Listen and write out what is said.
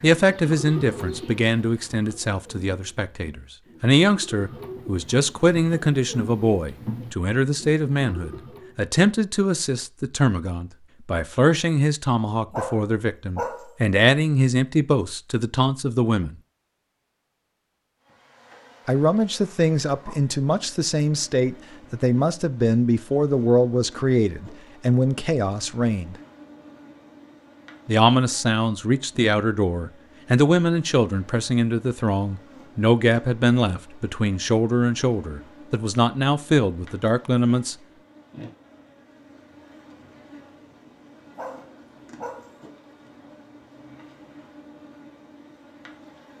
The effect of his indifference began to extend itself to the other spectators, and a youngster who was just quitting the condition of a boy to enter the state of manhood attempted to assist the termagant by flourishing his tomahawk before their victim and adding his empty boasts to the taunts of the women. I rummaged the things up into much the same state that they must have been before the world was created and when chaos reigned. The ominous sounds reached the outer door, and the women and children pressing into the throng, no gap had been left between shoulder and shoulder that was not now filled with the dark lineaments